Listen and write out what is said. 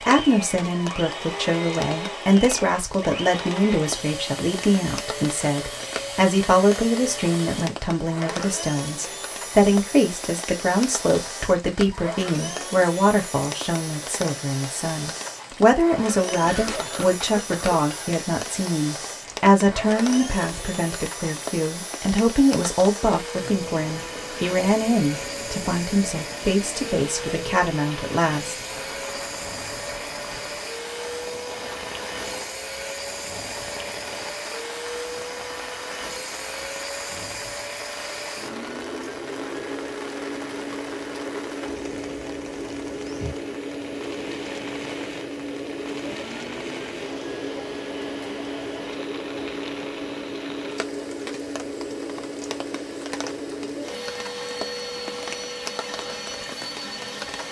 Abner said any brook would show the way, and this rascal that led me into his grave shall lead me out, he said, as he followed the little stream that went tumbling over the stones, that increased as the ground sloped toward the deep ravine, where a waterfall shone like silver in the sun. Whether it was a rabbit, woodchuck, or dog he had not seen, as a turn in the path prevented a clear view, and hoping it was old Buck looking for him, he ran in to find himself face to face with a catamount at last.